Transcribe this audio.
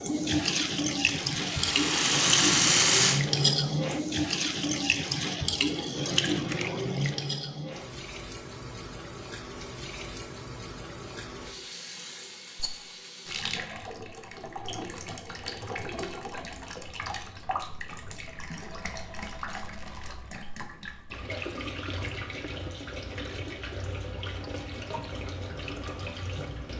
(no speech)